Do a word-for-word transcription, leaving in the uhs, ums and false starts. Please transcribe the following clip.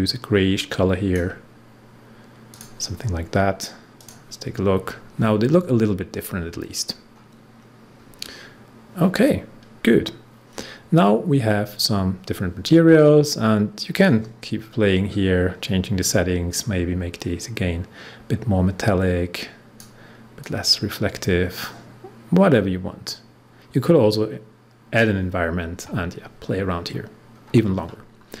use a grayish color here, something like that. Let's take a look. Now they look a little bit different at least. Okay, good. Now we have some different materials, and you can keep playing here, changing the settings, maybe make these again a bit more metallic, a bit less reflective, whatever you want. You could also add an environment and yeah, play around here even longer.